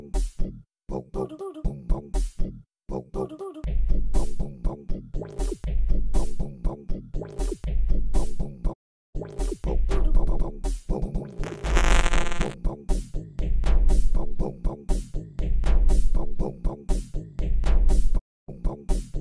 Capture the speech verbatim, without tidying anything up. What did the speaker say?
(no speech)